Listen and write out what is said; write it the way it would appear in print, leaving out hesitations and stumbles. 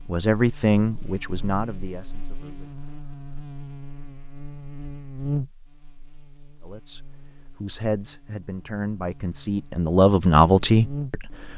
Was everything which was not of the essence of religion, whose heads had been turned by conceit and the love of novelty,